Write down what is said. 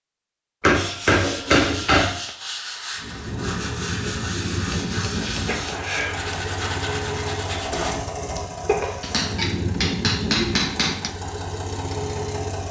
(no speech)